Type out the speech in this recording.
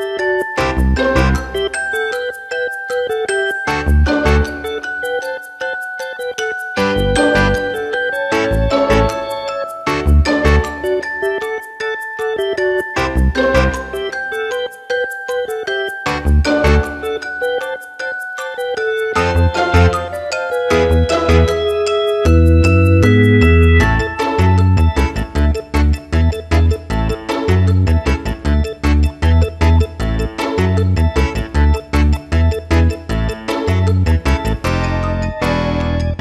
(no speech)